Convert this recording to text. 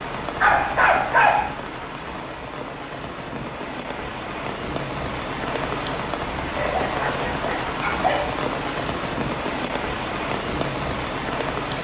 (no speech)